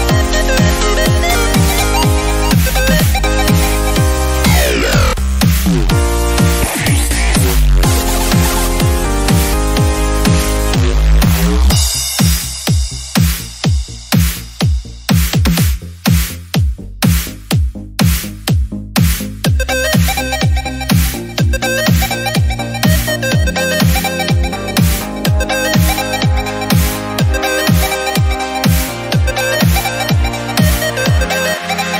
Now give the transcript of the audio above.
(no speech)